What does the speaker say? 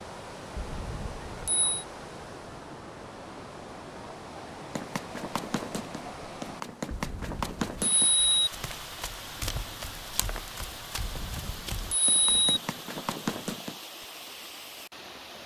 (no speech)